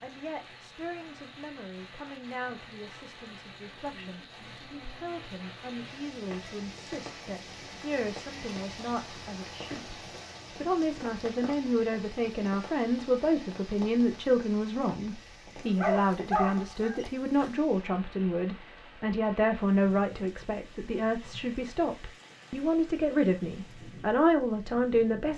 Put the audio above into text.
And yet, stirrings of memory coming now to the assistance of reflection, impelled him uneasily to insist that here something was not as it should be. But on this matter the men who had overtaken our friends were both of opinion that Chiltern was wrong. He had allowed it to be understood that he would not draw Trumpeton Wood, and he had therefore no right to expect that the earths should be stopped. You wanted to get rid of me, and I all the time doing the best